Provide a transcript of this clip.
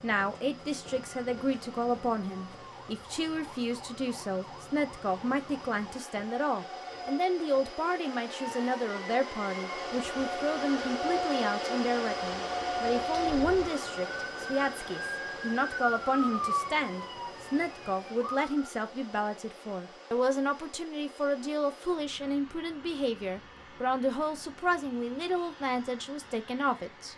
Now 8 districts had agreed to call upon him. If Chil refused to do so, Snetkov might decline to stand at all, and then the old party might choose another of their party, which would throw them completely out in their reckoning. But if only one district, Sviatskis, did not call upon him to stand, Snetkov would let himself be balloted for. There was an opportunity for a deal of foolish and imprudent behavior, but on the whole surprisingly little advantage was taken of it.